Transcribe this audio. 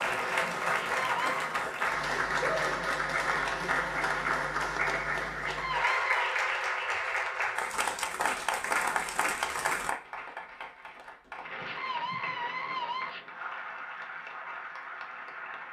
(no speech)